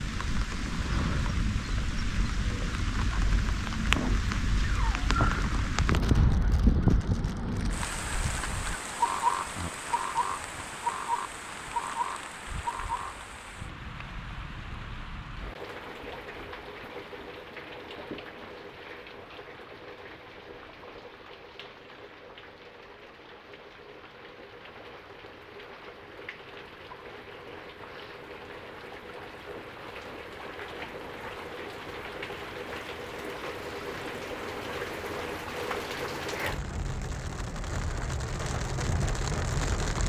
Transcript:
(no speech)